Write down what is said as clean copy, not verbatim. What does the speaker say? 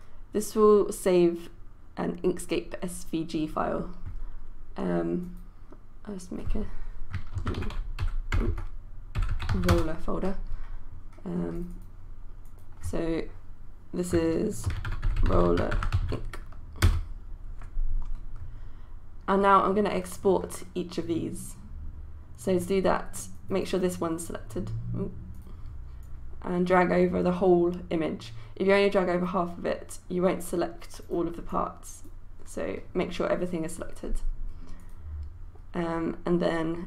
This will save an Inkscape SVG file. I'll just make a roller folder. So this is roller ink. And now I'm going to export each of these. So to do that, make sure this one's selected. And drag over the whole image. If you only drag over half of it, you won't select all of the parts. So make sure everything is selected. And then